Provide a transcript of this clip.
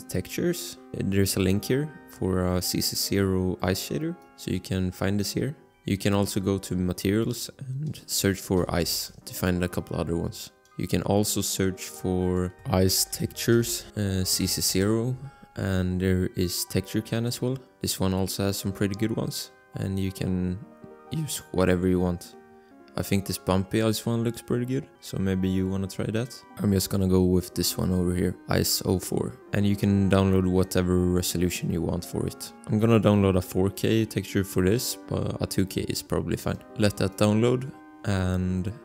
textures. There's a link here for CC0 ice shader, so you can find this here. You can also go to materials and search for ice to find a couple other ones. You can also search for ice textures, CC0, and there is TextureCAN as well. This one also has some pretty good ones, and you can use whatever you want. I think this bumpy ice one looks pretty good, so maybe you want to try that. I'm just gonna go with this one over here, Ice 04, and you can download whatever resolution you want for it. I'm gonna download a 4K texture for this, but a 2K is probably fine. Let that download, and